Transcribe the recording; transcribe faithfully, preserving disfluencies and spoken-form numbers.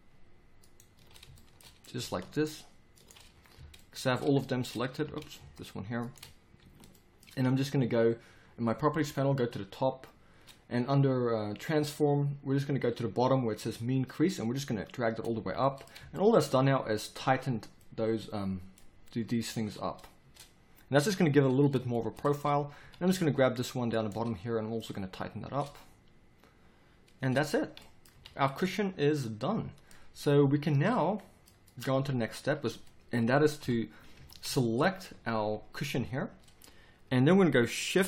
just like this, because I have all of them selected. Oops, this one here. And I'm just going to go in my properties panel, go to the top, and under uh, transform, we're just going to go to the bottom where it says mean crease, and we're just going to drag that all the way up. And all that's done now is tightened those um, do these things up. And that's just going to give it a little bit more of a profile. And I'm just going to grab this one down the bottom here, and I'm also going to tighten that up. And that's it. Our cushion is done. So we can now go on to the next step, and that is to select our cushion here. And then we're going to go Shift